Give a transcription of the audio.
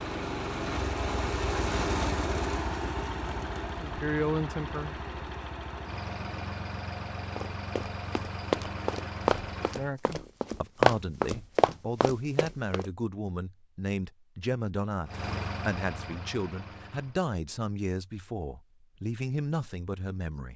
Imperial and temper. American. Ardently, although he had married a good woman named Gemma Donat and had 3 children, had died some years before, leaving him nothing but her memory.